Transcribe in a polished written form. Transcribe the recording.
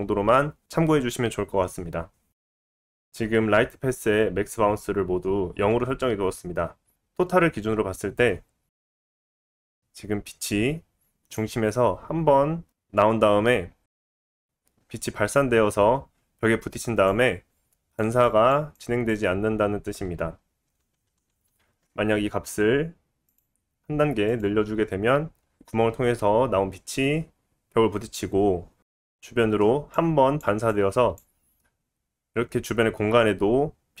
정도로만 참고해 주시면 좋을 것 같습니다. 지금 라이트 패스의 맥스 바운스를 모두 0으로 설정해 두었습니다. 토탈을 기준으로 봤을 때 지금 빛이 중심에서 한번 나온 다음에 빛이 발산되어서 벽에 부딪힌 다음에 반사가 진행되지 않는다는 뜻입니다. 만약 이 값을 한 단계 늘려주게 되면 구멍을 통해서 나온 빛이 벽을 부딪히고 주변으로 한번 반사되어서 이렇게 주변의 공간에도